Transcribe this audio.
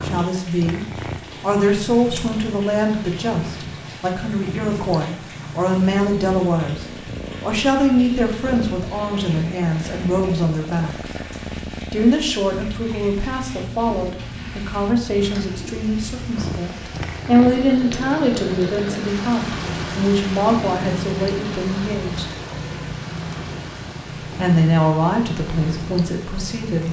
Shall this be? Are their souls flown to the land of the just, like hungry Iroquois or unmanly Delawares? Or shall they meet their friends with arms in their hands and robes on their backs? During the short and frugal repast that followed, the conversation was extremely circumspect, and related entirely to the events of the hunt in which Magua had so lately been engaged. And they now arrived at the place whence it proceeded.